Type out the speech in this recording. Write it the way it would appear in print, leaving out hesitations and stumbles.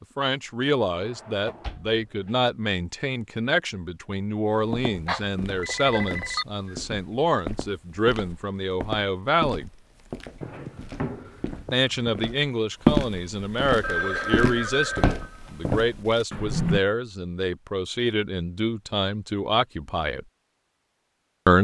The French realized that they could not maintain connection between New Orleans and their settlements on the St. Lawrence if driven from the Ohio Valley. Expansion of the English colonies in America was irresistible. The Great West was theirs, and they proceeded in due time to occupy it.